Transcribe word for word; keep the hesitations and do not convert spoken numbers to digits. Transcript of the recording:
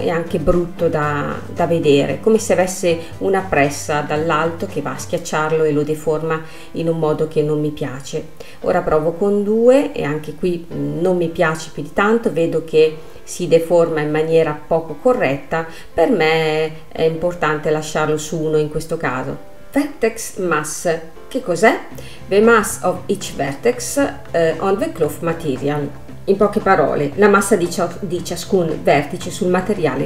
è anche brutto da, da vedere, come se avesse una pressa dall'alto che va a schiacciarlo e lo deforma in un modo che non mi piace. Ora provo con due e anche qui non mi piace più di tanto, vedo che si deforma in maniera poco corretta. Per me è importante lasciarlo su uno in questo caso. Vertex Mass, che cos'è? The mass of each vertex uh, on the cloth material. In poche parole, la massa di, cia di ciascun vertice sul materiale